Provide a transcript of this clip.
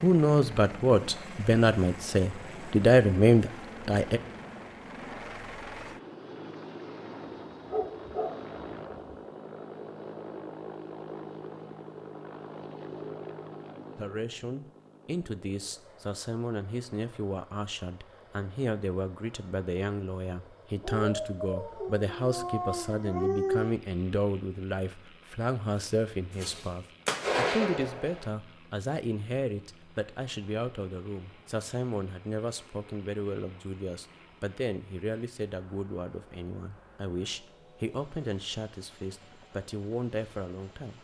Who knows but what Bernard might say? Did I remember Into this, Sir Simon and his nephew were ushered, and here they were greeted by the young lawyer. He turned to go, but the housekeeper, suddenly becoming endowed with life, flung herself in his path. I think it is better, as I inherit, that I should be out of the room. Sir Simon had never spoken very well of Julius, but then he rarely said a good word of anyone. I wish. He opened and shut his fist, but he won't die for a long time.